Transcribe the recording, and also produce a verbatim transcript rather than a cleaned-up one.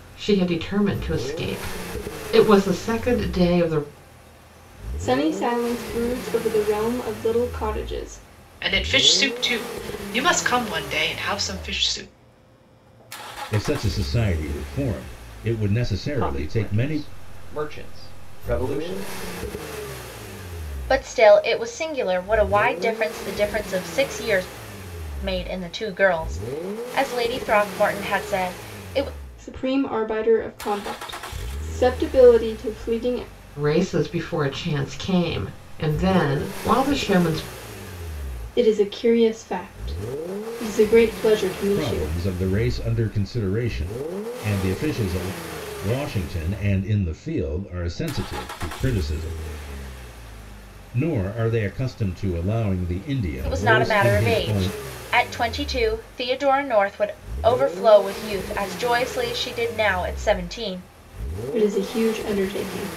She had determined to escape. It was the second day of the... Sunny silence broods over the realm of little cottages. And then fish soup, too. You must come one day and have some fish soup. If such a society were formed, it would necessarily take many... merchants. Revolutions. But still, it was singular what a wide difference the difference of six years made in the two girls. As Lady Throckmorton had said, it was... Supreme arbiter of conduct. Susceptibility to fleeting... races before a chance came, and then, while the Shermans... It is a curious fact. It is a great pleasure to meet you. Problems of the race under consideration, and the officials of Washington and in the field are sensitive to criticism. Nor are they accustomed to allowing the Indian... It was not a matter of age. Own... At twenty-two, Theodora North would overflow with youth as joyously as she did now at seventeen. It is a huge undertaking.